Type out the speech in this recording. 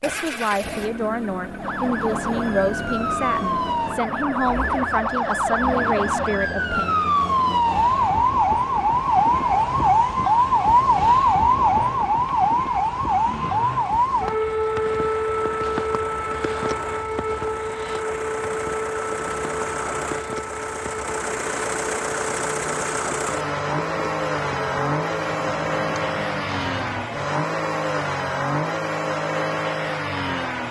This was why Theodora North, in glistening rose-pink satin, sent him home confronting a suddenly raised spirit of pink.